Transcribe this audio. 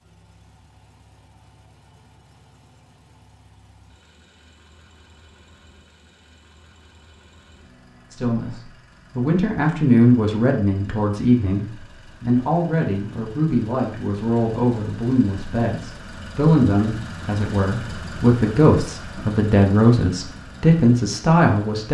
Stillness. The winter afternoon was reddening towards evening, and already a ruby light was rolled over the bloomless beds, filling them, as it were, with the ghosts of the dead roses. Dickens's style was